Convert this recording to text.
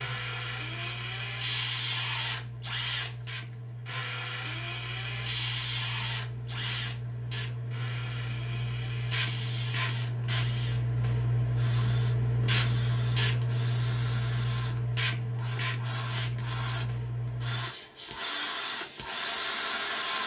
(no speech)